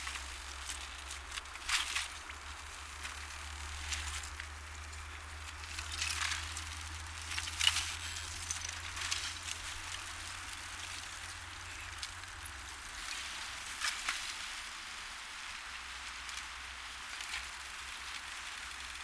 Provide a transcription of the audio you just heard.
(no speech)